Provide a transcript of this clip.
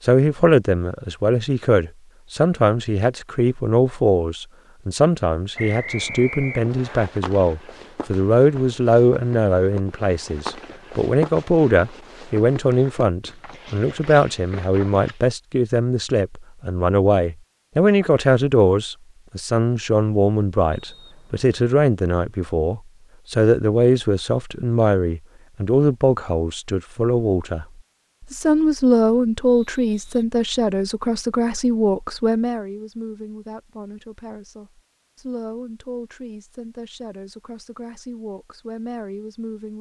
so he followed them as well as he could. Sometimes he had to creep on all fours, and sometimes he had to stoop and bend his back as well, for the road was low and narrow in places. But when it got broader, he went on in front, and looked about him how he might best give them the slip and run away. Now when he got out of doors, the sun shone warm and bright, but it had rained the night before, so that the waves were soft and miry, and all the bog holes stood full of water. The sun was low, and tall trees sent their shadows across the grassy walks where Mary was moving without bonnet or parasol. Low and tall trees sent their shadows across the grassy walks where Mary was moving